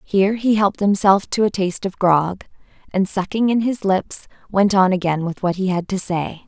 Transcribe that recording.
Here he helped himself to a taste of grog, and sucking in his lips, went on again with what he had to say.